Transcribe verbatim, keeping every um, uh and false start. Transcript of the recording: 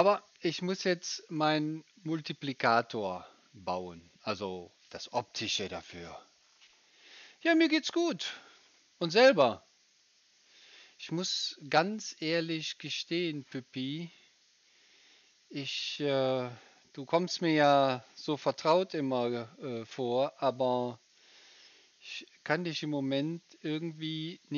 Aber ich muss jetzt meinen Multiplikator bauen, also das Optische dafür. Ja, mir geht's gut. Und selber? Ich muss ganz ehrlich gestehen, Püppi, ich, äh, du kommst mir ja so vertraut immer äh, vor, aber ich kann dich im Moment irgendwie nicht